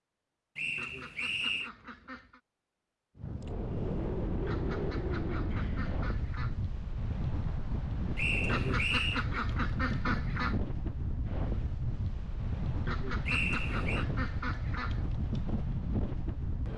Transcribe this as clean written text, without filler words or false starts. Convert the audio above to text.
(no speech)